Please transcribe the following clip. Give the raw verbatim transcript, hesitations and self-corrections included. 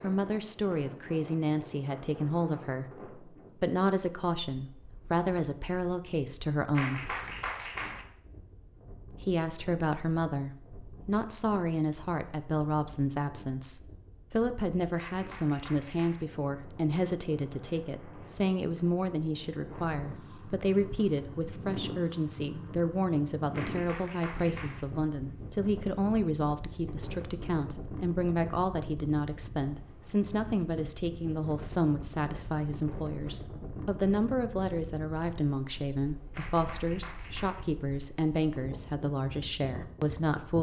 Her mother's story of crazy Nancy had taken hold of her, but not as a caution, rather as a parallel case to her own. He asked her about her mother, not sorry in his heart at Bill Robson's absence. Philip had never had so much in his hands before and hesitated to take it, saying it was more than he should require, but they repeated with fresh urgency their warnings about the terrible high prices of London, till he could only resolve to keep a strict account and bring back all that he did not expend, since nothing but his taking the whole sum would satisfy his employers. Of the number of letters that arrived in Monkshaven, the Fosters, shopkeepers, and bankers had the largest share. Was not foolish